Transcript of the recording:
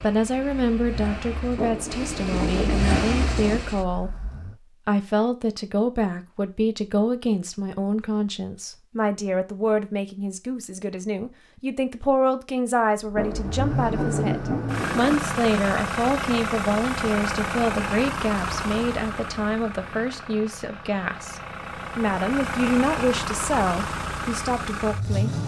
But as I remembered Dr. Corbett's testimony and that unclear call, I felt that to go back would be to go against my own conscience. My dear, at the word of making his goose as good as new, you'd think the poor old king's eyes were ready to jump out of his head. Months later, a call came for volunteers to fill the great gaps made at the time of the first use of gas. Madam, if you do not wish to sell, he stopped abruptly.